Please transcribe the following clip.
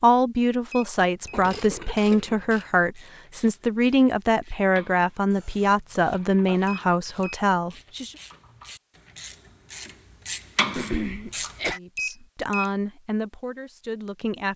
all beautiful sights brought this pang to her heart since the reading of that paragraph on the piazza of the Mena House Hotel. On, and the porter stood looking after